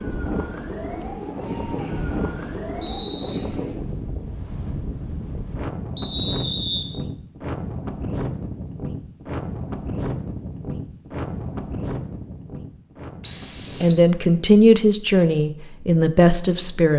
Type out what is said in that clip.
and then continued his journey in the best of spirits.